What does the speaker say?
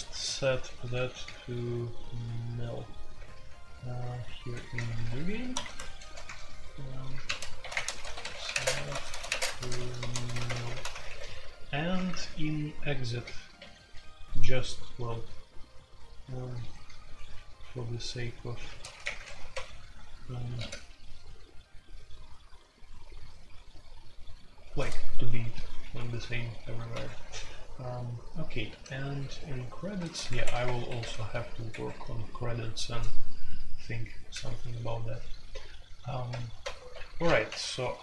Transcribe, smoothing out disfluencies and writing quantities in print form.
set that to nil. Here in Ruby, set to nil. And in exit, just, well, for the sake of like to be the same everywhere. Okay, and in credits, yeah, I will also have to work on credits and think something about that. Alright, so